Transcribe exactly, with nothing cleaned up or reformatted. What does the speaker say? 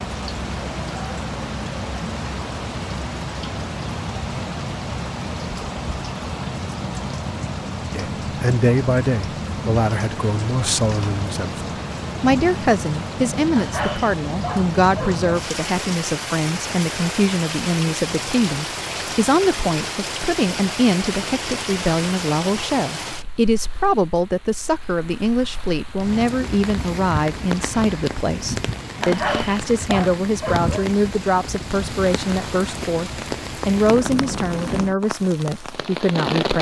And day by day, the latter had grown more sullen and resentful. My dear cousin, His Eminence the Cardinal, whom God preserve for the happiness of friends and the confusion of the enemies of the kingdom, is on the point of putting an end to the hectic rebellion of La Rochelle. It is probable that the succor of the English fleet will never even arrive in sight of the place. He passed his hand over his brow to remove the drops of perspiration that burst forth, and rose in his turn with a nervous movement he could not repress.